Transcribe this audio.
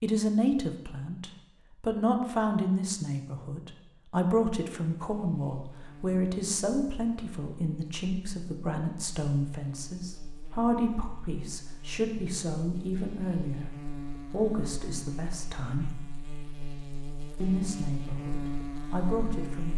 It is a native plant, but not found in this neighbourhood. I brought it from Cornwall, where it is so plentiful in the chinks of the granite stone fences. Hardy poppies should be sown even earlier. August is the best time. In this neighbourhood, I brought it from